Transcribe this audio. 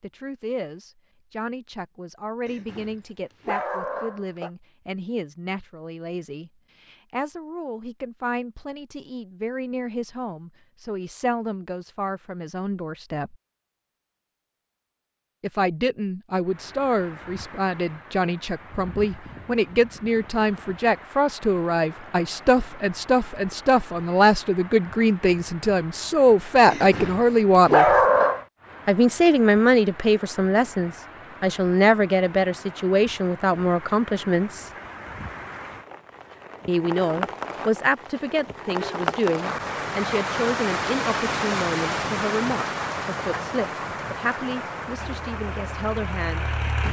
The truth is, Johnny Chuck was already beginning to get fat with good living, and he is naturally lazy. As a rule he can find plenty to eat very near his home, so he seldom goes far from his own doorstep. "If I didn't, I would starve," responded Johnny Chuck promptly. "When it gets near time for Jack Frost to arrive, I stuff and stuff and stuff on the last of the good green things until I'm so fat I can hardly waddle." "I've been saving my money to pay for some lessons. I shall never get a better situation without more accomplishments." He, we know, was apt to forget the things she was doing, and she had chosen an inopportune moment for her remark. Her foot slipped, but happily Mr. Stephen Guest held her hand.